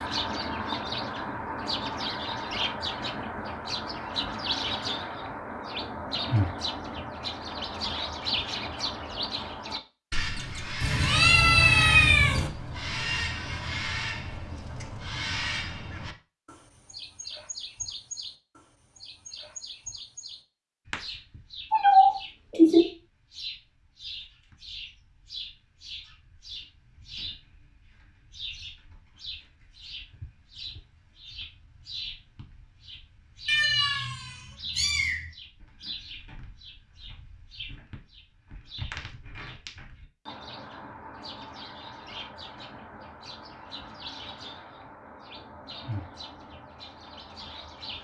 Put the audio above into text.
(no speech)